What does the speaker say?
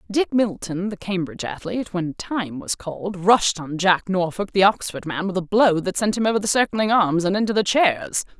Dick Milton, the Cambridge athlete, when time was called, rushed on Jack Norfolk, the Oxford man, with a blow that sent him over the circling arms and into the chairs.